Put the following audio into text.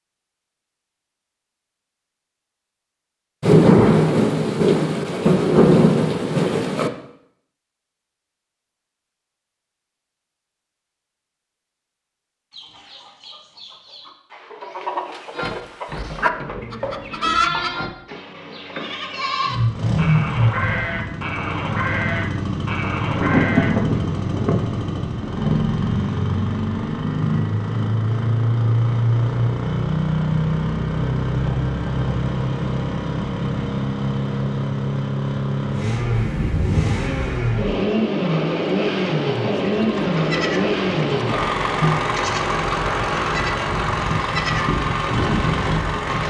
(no speech)